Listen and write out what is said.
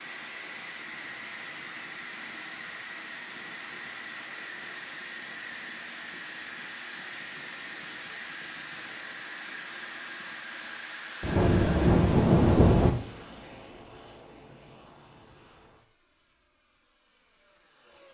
(no speech)